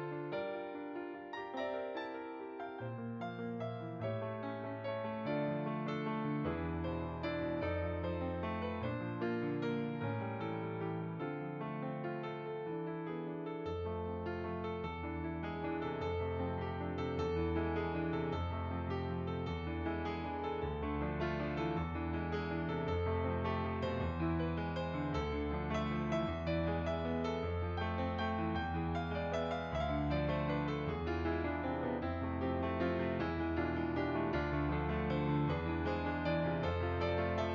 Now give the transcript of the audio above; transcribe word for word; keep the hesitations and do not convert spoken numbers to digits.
(no speech)